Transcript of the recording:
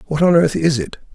What on earth is it?